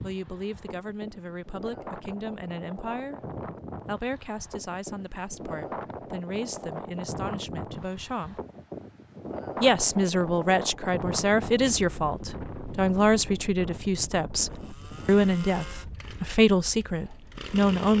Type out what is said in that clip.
Will you believe the government of a republic, a kingdom, and an empire?" Albert cast his eyes on the passport, then raised them in astonishment to Beauchamp. "Yes, miserable wretch," cried Morcerf, "it is your fault." Danglars retreated a few steps. "Ruin and death! A fatal secret! Known only